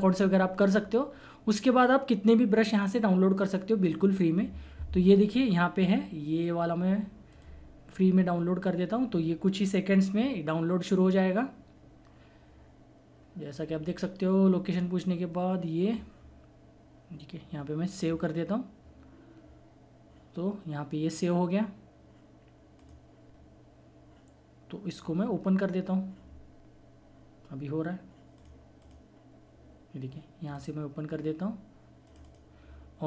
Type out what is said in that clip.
Code से वगैरह आप कर सकते हो। उसके बाद आप कितने भी ब्रश यहाँ से डाउनलोड कर सकते हो बिल्कुल फ्री में। तो ये देखिए यहाँ पे है, ये वाला मैं फ्री में डाउनलोड कर देता हूँ। तो ये कुछ ही सेकंड्स में डाउनलोड शुरू हो जाएगा। जैसा कि आप देख सकते हो लोकेशन पूछने के बाद ये देखिए यहाँ पे मैं सेव कर देता हूँ। तो यहाँ पे ये सेव हो गया। तो इसको मैं ओपन कर देता हूँ, अभी हो रहा है। ये देखिए यहाँ से मैं ओपन कर देता हूँ